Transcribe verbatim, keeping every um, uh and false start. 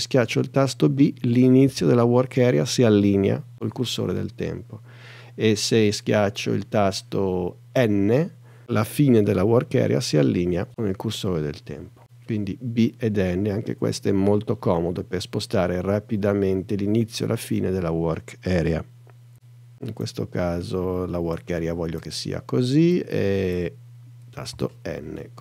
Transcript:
schiaccio il tasto B, l'inizio della work area si allinea col cursore del tempo, e se schiaccio il tasto N, la fine della work area si allinea con il cursore del tempo. Quindi B ed N, anche questo è molto comodo per spostare rapidamente l'inizio e la fine della work area. In questo caso la work area voglio che sia così, e tasto N.